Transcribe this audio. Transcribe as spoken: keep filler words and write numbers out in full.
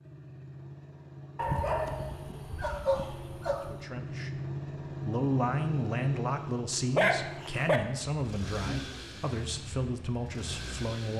Trench. Low-lying, landlocked little seas, canyons, some of them dry, others filled with tumultuous flowing water.